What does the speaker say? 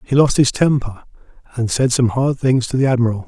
he lost his temper and said some hard things to the Admiral.